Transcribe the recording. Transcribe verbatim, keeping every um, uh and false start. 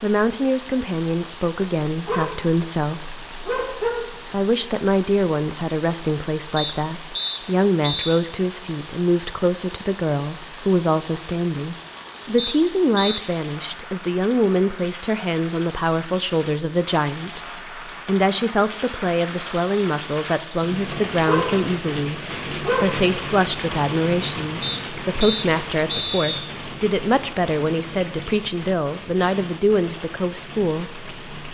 The mountaineer's companion spoke again, half to himself. I wish that my dear ones had a resting place like that. Young Matt rose to his feet and moved closer to the girl, who was also standing. The teasing light vanished as the young woman placed her hands on the powerful shoulders of the giant, and as she felt the play of the swelling muscles that swung her to the ground so easily, her face flushed with admiration. The postmaster at the forts did it much better when he said to Preachin' Bill, the night of the doin's at the Cove School,